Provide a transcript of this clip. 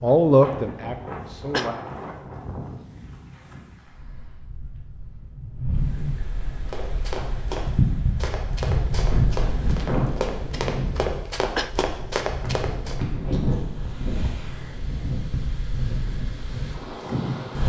Oh, look, the backwards. So loud.